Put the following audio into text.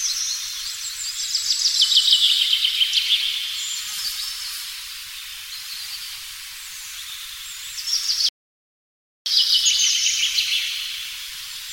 (no speech)